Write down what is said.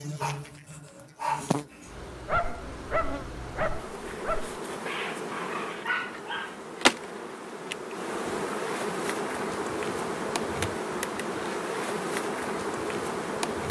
(no speech)